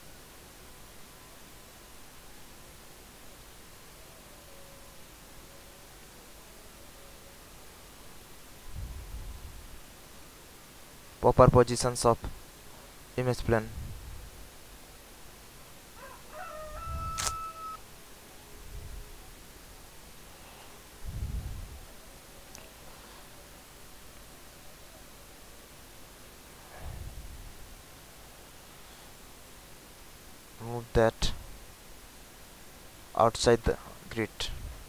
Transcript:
Proper positions of image plane. Move that outside the grid.